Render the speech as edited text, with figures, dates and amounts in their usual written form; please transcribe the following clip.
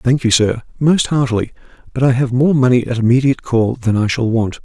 Thank you, sir, most heartily, but I have more money at immediate call than I shall want.